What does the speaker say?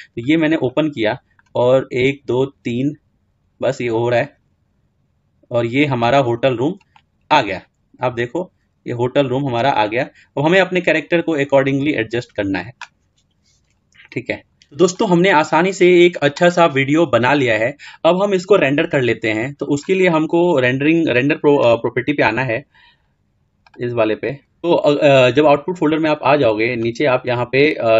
तो ये मैंने ओपन किया और 1 2 3 बस ये हो रहा है और ये हमारा होटल रूम आ गया। आप देखो ये होटल रूम हमारा आ गया। अब हमें अपने कैरेक्टर को अकॉर्डिंगली एडजस्ट करना है। ठीक है दोस्तों, हमने आसानी से एक अच्छा सा वीडियो बना लिया है। अब हम इसको रेंडर कर लेते हैं। तो उसके लिए हमको रेंडर प्रॉपर्टी पे आना है, इस वाले पे। तो जब आउटपुट फोल्डर में आप आ जाओगे, नीचे आप यहाँ पे